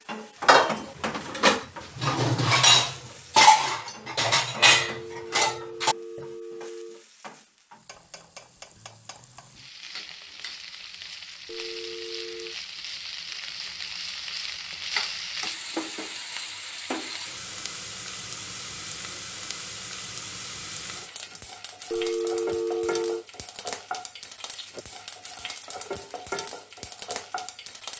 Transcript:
(no speech)